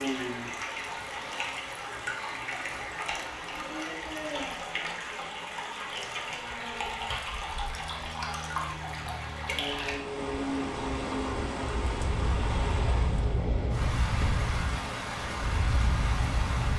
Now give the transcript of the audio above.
(no speech)